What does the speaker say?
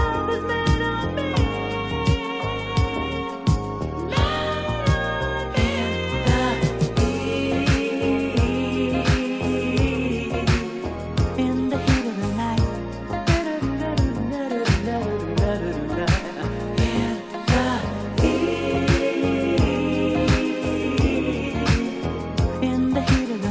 (no speech)